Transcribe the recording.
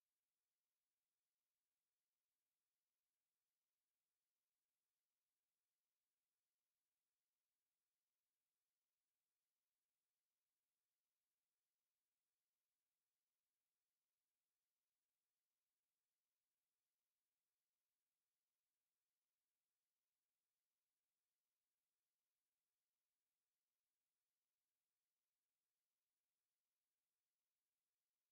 (no speech)